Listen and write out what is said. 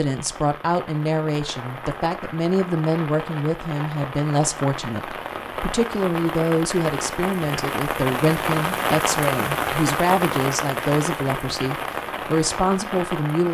evidence brought out in narration the fact that many of the men working with him had been less fortunate, particularly those who had experimented with the Röntgen X-ray, whose ravages, like those of leprosy, were responsible for the mutilation